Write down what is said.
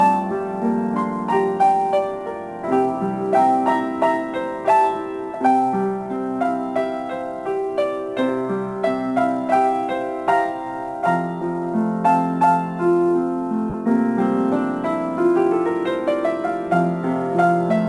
(no speech)